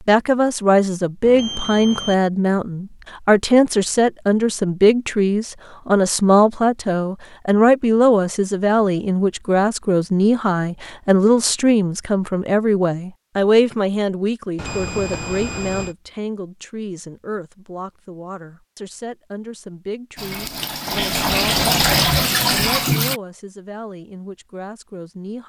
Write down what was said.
Back of us rises a big pine-clad mountain. Our tents are set under some big trees on a small plateau, and right below us is a valley in which grass grows knee-high and little streams come from every way. I waved my hand weakly toward where the great mound of tangled trees and earth blocked the water. Are set under some big trees on a small plateau, and right below us is a valley in which grass grows knee-high.